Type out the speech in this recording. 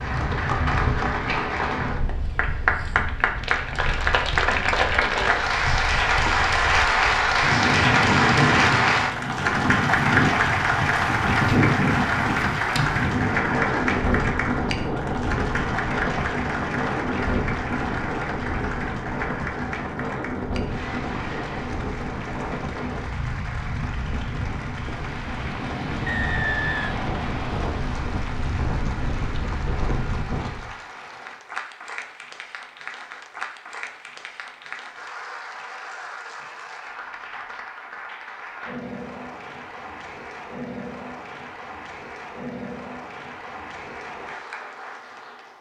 (no speech)